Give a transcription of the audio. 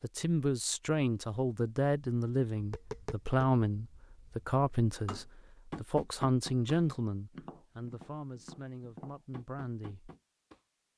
The timbers strain to hold the dead and the living, the ploughmen, the carpenters, the fox-hunting gentlemen, and the farmers smelling of mutton brandy.